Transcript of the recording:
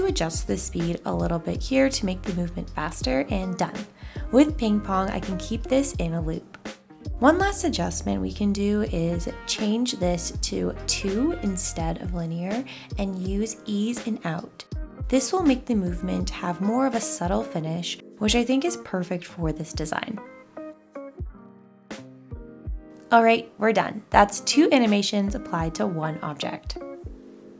Adjust the speed a little bit here to make the movement faster, and done. With ping pong, I can keep this in a loop. One last adjustment we can do is change this to 2 instead of linear and use ease and out. This will make the movement have more of a subtle finish, which I think is perfect for this design. All right, we're done. That's 2 animations applied to one object.